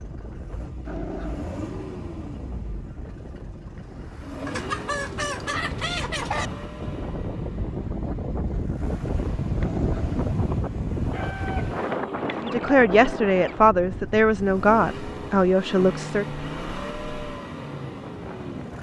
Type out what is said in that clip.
You declared yesterday at Father's that there was no God. Alyosha looked certain.